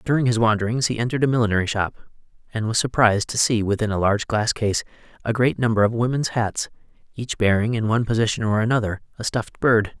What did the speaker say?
During his wanderings he entered a millinery shop, and was surprised to see within a large glass case a great number of women's hats, each bearing in one position or another a stuffed bird.